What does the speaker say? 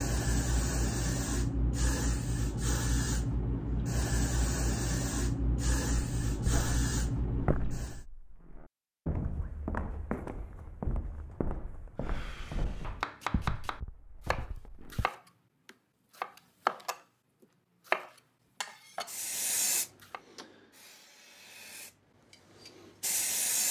(no speech)